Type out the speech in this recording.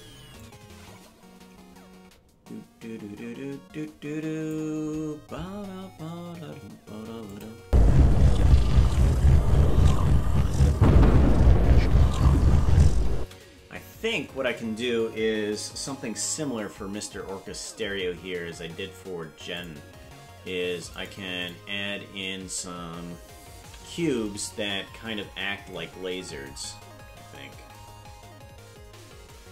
I think what I can do is something similar for Mr. Orca Stereo here as I did for Gen, is I can add in some cubes that kind of act like lasers, I think.